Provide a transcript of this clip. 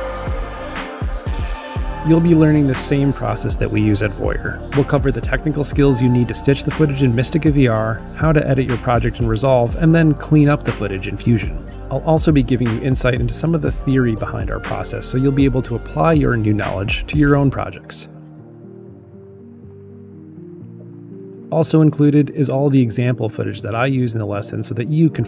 You'll be learning the same process that we use at Voyeur. We'll cover the technical skills you need to stitch the footage in Mistika VR, how to edit your project in Resolve, and then clean up the footage in Fusion. I'll also be giving you insight into some of the theory behind our process, so you'll be able to apply your new knowledge to your own projects. Also included is all the example footage that I use in the lesson so that you can